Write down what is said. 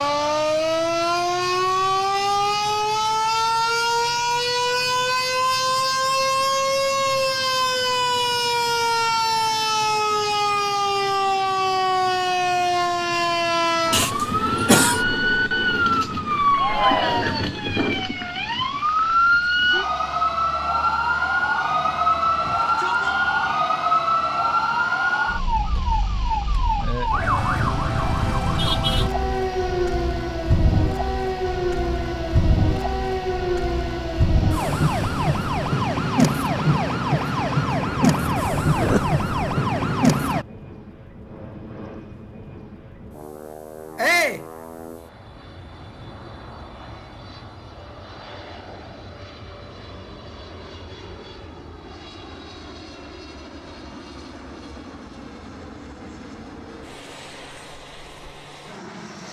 (no speech)